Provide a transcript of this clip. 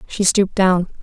She stooped down,